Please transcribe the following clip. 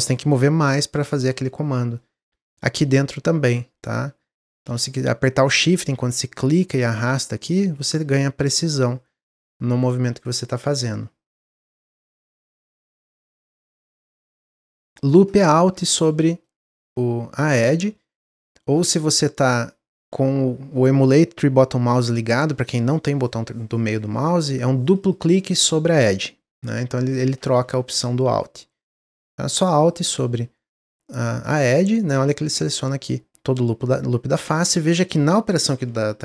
Você tem que mover mais para fazer aquele comando. Aqui dentro também, tá? Então, se apertar o Shift enquanto se clica e arrasta aqui, você ganha precisão no movimento que você está fazendo. Loop é Alt sobre a Edge, ou se você está com o Emulate 3-Button Mouse ligado, para quem não tem botão do meio do mouse, é um duplo clique sobre a Edge, né? Então ele troca a opção do Alt. Então é só Alt sobre a Edge, né? Olha que ele seleciona aqui todo o loop da face. Veja que na operação aqui da